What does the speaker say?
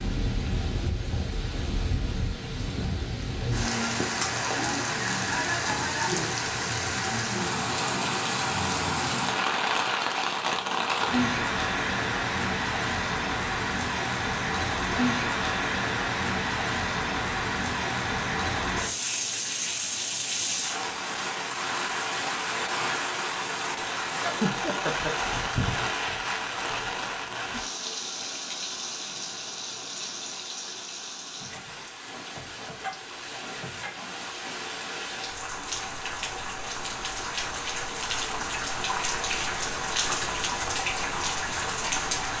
(no speech)